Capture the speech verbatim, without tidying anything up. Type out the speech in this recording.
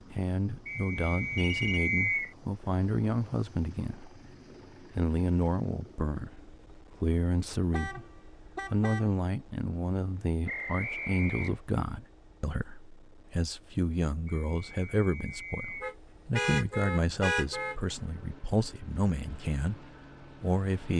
and no doubt Maisie Maiden will find her young husband again, and Leonora will burn, clear and serene, a northern light, and one of the archangels of God will her, as few young girls have ever been spoiled. And I couldn't regard myself as personally repulsive, no man can, or if he